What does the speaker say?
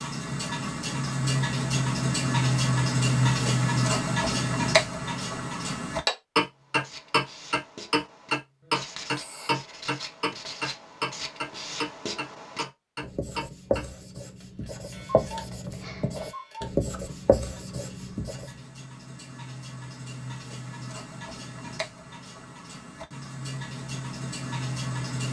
(no speech)